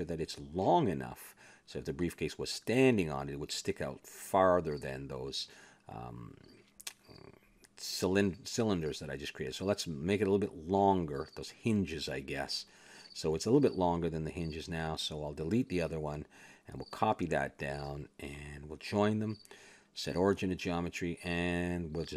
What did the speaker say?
that it's long enough so if the briefcase was standing on it, it would stick out farther than those cylinders that I just created. So let's make it a little bit longer, those hinges, I guess. So it's a little bit longer than the hinges now, so I'll delete the other one, and we'll copy that down, and we'll join them, set origin to geometry, and we'll just